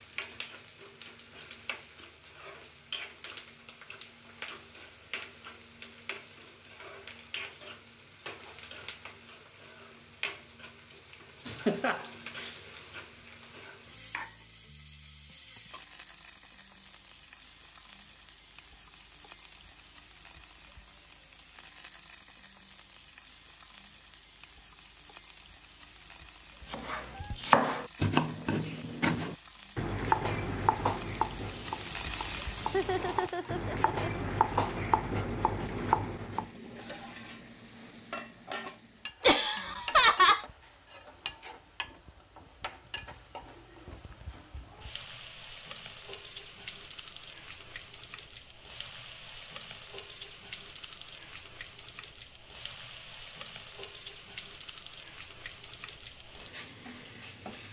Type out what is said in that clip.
(no speech)